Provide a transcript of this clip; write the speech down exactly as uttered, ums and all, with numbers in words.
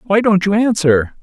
Why don't you answer?